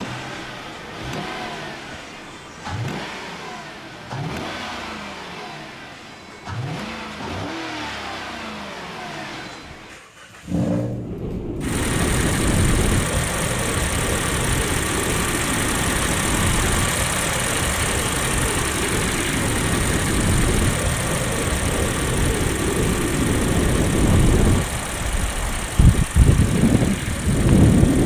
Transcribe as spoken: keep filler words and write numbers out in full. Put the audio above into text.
(no speech)